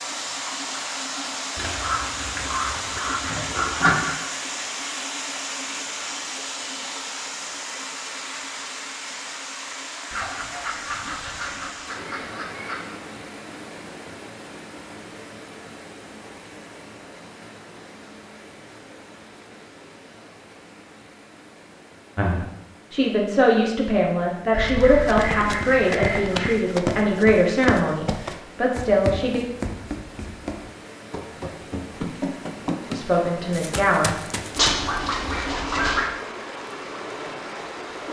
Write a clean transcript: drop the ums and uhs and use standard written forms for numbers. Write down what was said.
She'd been so used to Pamela that she would have felt half afraid of being treated with any greater ceremony, but still she spoken to Miss Gowan.